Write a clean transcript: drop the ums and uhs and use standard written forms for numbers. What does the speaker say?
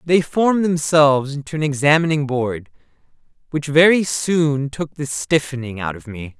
They formed themselves into an examining board, which very soon took the stiffening out of me.